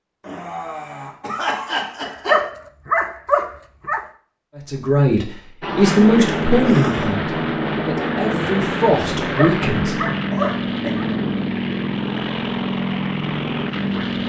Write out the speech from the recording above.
Better grade is the most permanent kind, yet every frost weakens.